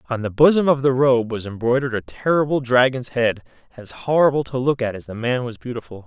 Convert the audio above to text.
On the bosom of the robe was embroidered a terrible dragon's head, as horrible to look at as the man was beautiful.